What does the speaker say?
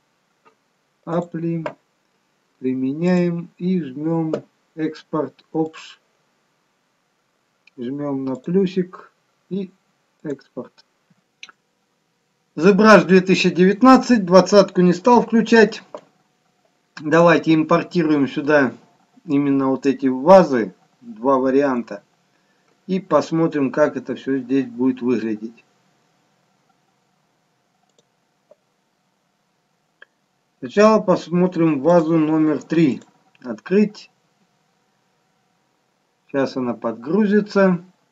Apply, применяем и жмем Export Option. Жмем на плюсик и экспорт. ZBrush 2019, 20-ку не стал включать. Давайте импортируем сюда именно вот эти вазы, два варианта. И посмотрим, как это все здесь будет выглядеть. Сначала посмотрим вазу номер 3. Открыть. Сейчас она подгрузится.